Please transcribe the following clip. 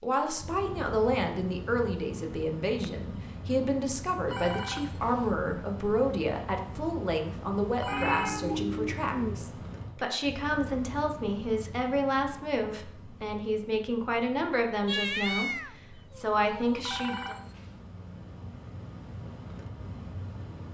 While spying out the land in the early days of the invasion, he had been discovered by the chief armourer of Barodia at full length on the wet grass searching for tracks. But she comes and tells me his every last move, and he's making quite a number of them just now. So I think she...